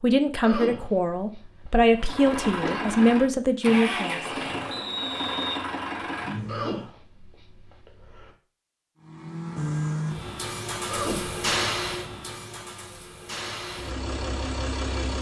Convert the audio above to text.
We didn't come here to quarrel, but I appeal to you as members of the junior class.